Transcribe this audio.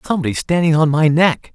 Somebody's standing on my neck.